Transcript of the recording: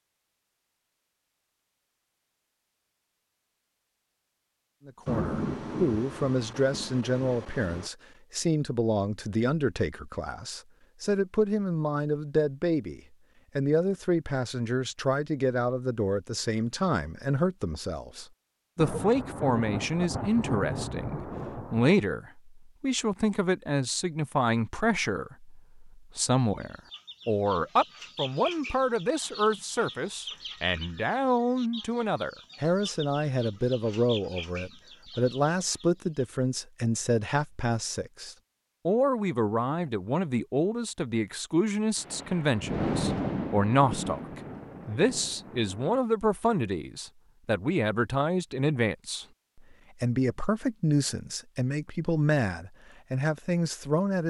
In the corner, who, from his dress and general appearance, seemed to belong to the undertaker class, said it put him in mind of a dead baby, and the other 3 passengers tried to get out of the door at the same time and hurt themselves. The flake formation is interesting. Later, we shall think of it as signifying pressure somewhere, or up from one part of this Earth's surface and down to another. Harris and I had a bit of a row over it, but at last split the difference and said 6:30. Or we've arrived at one of the oldest of the exclusionists' conventions, or Nostoc. This is one of the profundities that we advertised in advance. And be a perfect nuisance and make people mad and have things thrown at